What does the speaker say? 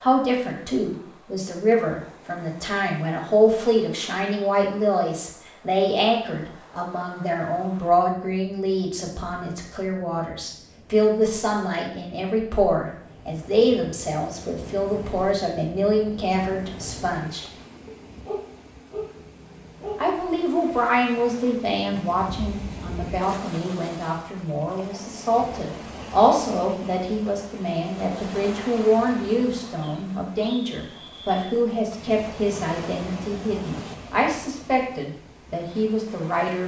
How different, too, was the river from the time when a whole fleet of shining white lilies lay anchored among their own broad green leaves upon its clear waters, filled with sunlight in every pore, as they themselves would fill the pores of a million-cavered sponge. "I believe O'Brien was the man watching on the balcony when Dr. Moore was assaulted. Also that he was the man at the bridge who warned you, Stone, of danger, but who has kept his identity hidden. I suspected that he was the writer